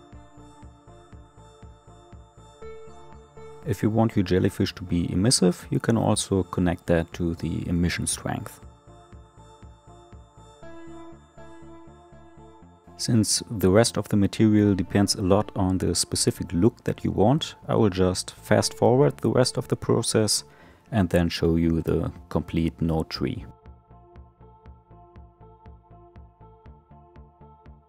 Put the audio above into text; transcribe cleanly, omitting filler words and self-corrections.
If you want your jellyfish to be emissive, you can also connect that to the emission strength. Since the rest of the material depends a lot on the specific look that you want, I will just fast forward the rest of the process and then show you the complete node tree.